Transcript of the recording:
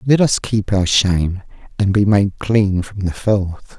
Let us keep our shame, and be made clean from the filth.